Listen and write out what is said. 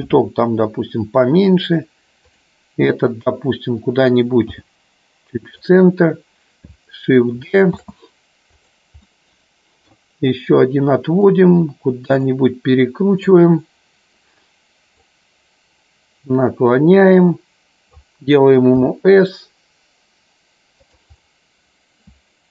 Цветок там, допустим, поменьше. Этот, допустим, куда-нибудь чуть в центр. Shift-D. Еще один отводим. Куда-нибудь перекручиваем. Наклоняем. Делаем ему S.